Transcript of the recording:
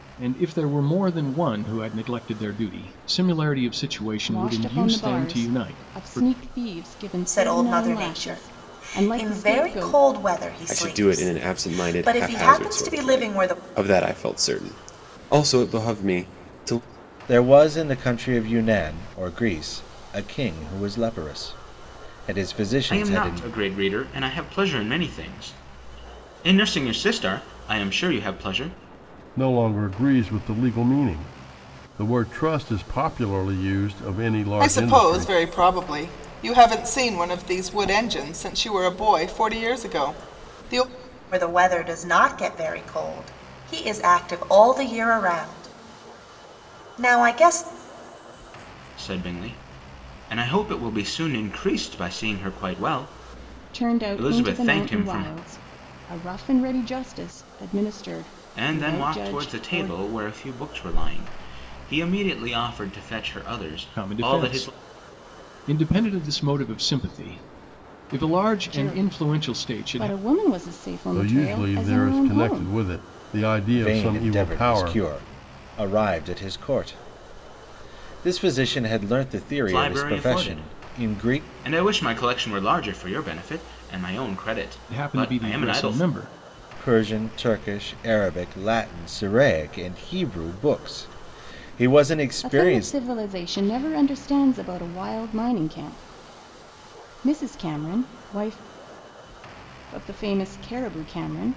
And if there were more than one who had neglected their duty, similarity of situation would induce them to unite. Sneak thieves given said Old Mother Nature. In very cold weather he sleeps. I should do it in an absent-minded, but if he happens to be living where the... Of that I felt certain. Also it behoved me to... There was in the country of Yunnan, or Greece, a king who was leprous, and his physicians had... I am not a great reader, and I have pleasure in many things. In nursing your sister, I am sure you have pleasure. No longer agrees with the legal meaning. The word trust is popularly used of any large industry. I suppose, very probably, you haven't seen one of these wood engines since you were a boy 40 years ago. Where the weather does not get very cold, he is active all the year around. Now I guess... said Bingley, and I hope it will be soon increased by seeing her quite well. Turned out Elizabeth into the mountain wilds. A rough and ready justice administered. And then walked towards the table where a few books were lying. He immediately offered to fetch her others. All that his... Independent of this motive of sympathy, if a large and influential state should... But a woman was as safe on the trail usually as there is connected with it the idea of some evil power. Cure arrived at his court. This physician had learnt the theory of his profession in Greek. And I wish my collection were larger for your benefit and my own credit. It happened to be the universal member. Persian, Turkish, Arabic, Latin, Syriac, and Hebrew books. He was an experienced... A fellow civilization never understands about a wild mining camp. Mrs. Cameron, wife of the famous Caribou Cameron,